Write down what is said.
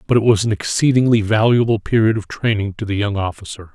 but it was an exceedingly valuable period of training to the young officer.